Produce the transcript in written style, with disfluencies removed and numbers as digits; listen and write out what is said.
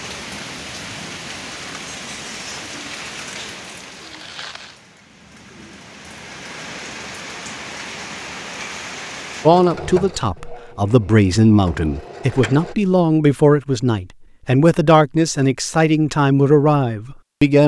Drawn up to the top of the brazen mountain. It would not be long before it was night, and with the darkness an exciting time would arrive. Began